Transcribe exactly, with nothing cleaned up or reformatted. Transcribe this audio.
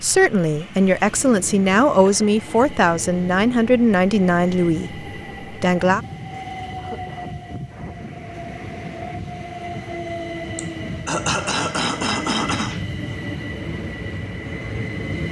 Certainly, and Your Excellency now owes me four thousand nine hundred ninety-nine louis. Danglars.